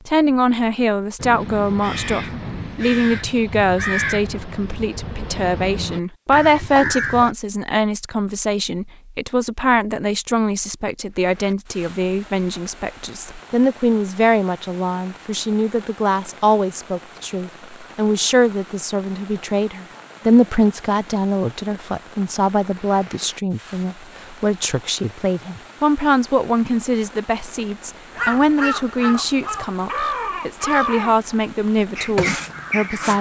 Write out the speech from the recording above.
Turning on her heel, the stout girl marched off, leaving the two girls in a state of complete perturbation. By their furtive glances and earnest conversation, it was apparent that they strongly suspected the identity of the avenging spectres. Then the queen was very much alarmed, for she knew that the glass always spoke the truth, and was sure that the servant had betrayed her. Then the prince got down and looked at her foot, and saw by the blood that streamed from it what a trick she had played him. One plants what one considers the best seeds, and when the little green shoots come up, it's terribly hard to make them live at all. Her beside